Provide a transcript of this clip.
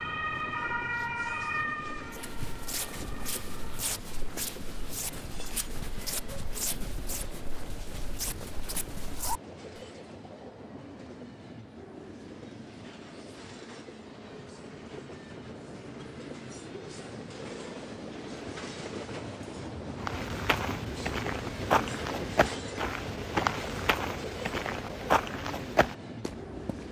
(no speech)